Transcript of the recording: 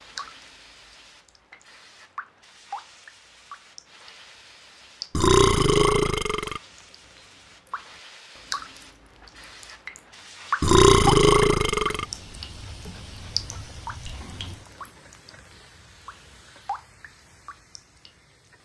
(no speech)